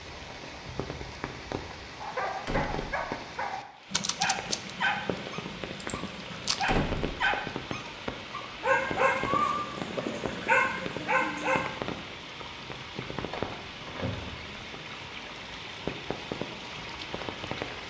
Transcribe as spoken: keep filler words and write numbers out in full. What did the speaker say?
(no speech)